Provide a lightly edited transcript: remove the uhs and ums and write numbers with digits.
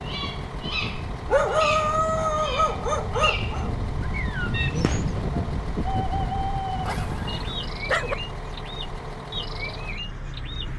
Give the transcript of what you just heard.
(no speech)